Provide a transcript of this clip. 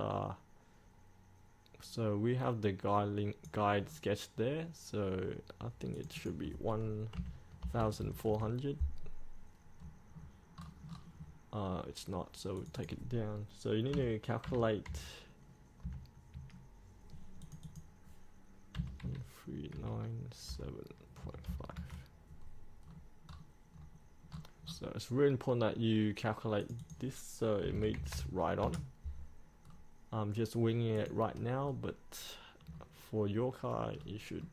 So we have the guide sketch there, so I think it should be 1400. It's not, so we'll take it down. So you need to calculate 1397.5. So it's really important that you calculate this so it meets right on. I'm just winging it right now, but for your car you should